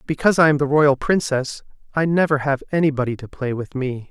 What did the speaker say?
Because I am the royal princess, I never have anybody to play with me.